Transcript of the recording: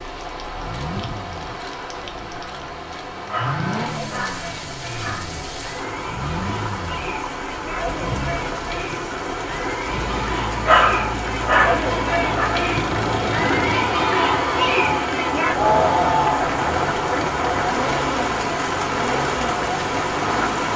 (no speech)